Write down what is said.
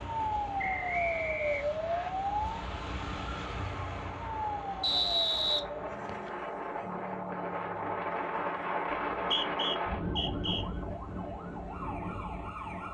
(no speech)